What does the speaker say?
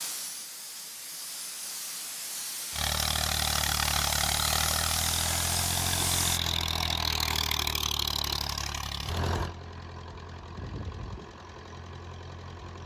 (no speech)